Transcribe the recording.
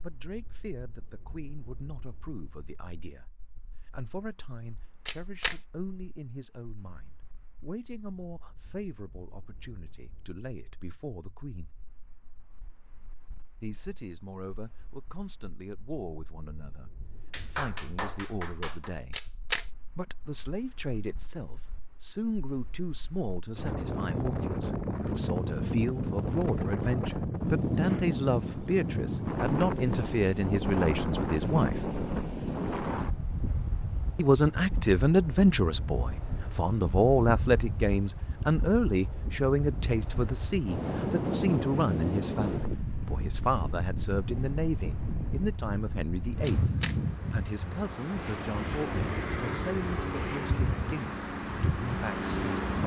But Drake feared that the Queen would not approve of the idea, and for a time cherished it only in his own mind, waiting a more favourable opportunity to lay it before the Queen. These cities, moreover, were constantly at war with one another. Fighting was the order of the day. But the slave trade itself soon grew too small to satisfy Hawkins, who sought a field for broader adventure. But Dante's love for Beatrice had not interfered in his relations with his wife. He was an active and adventurous boy, fond of all athletic games, and early showing a taste for the sea that seemed to run in his family, for his father had served in the Navy in the time of Henry VIII, and his cousin, Sir John Hawkins, was sailing to the coast of Guinea to bring back seals